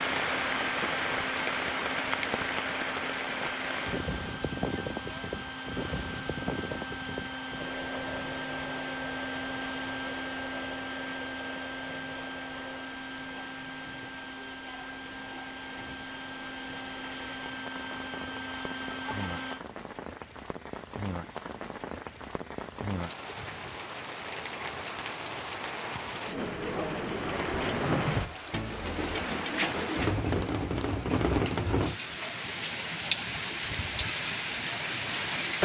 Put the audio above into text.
(no speech)